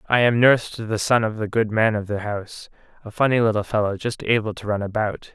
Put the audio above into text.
I am nurse to the son of the good man of the house, a funny little fellow just able to run about.